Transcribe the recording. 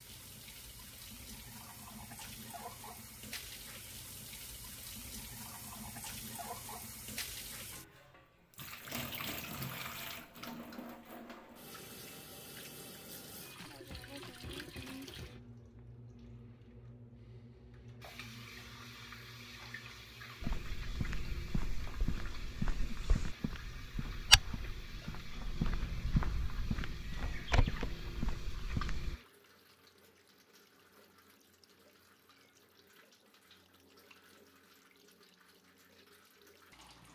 (no speech)